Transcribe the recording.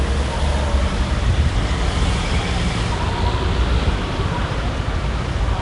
(no speech)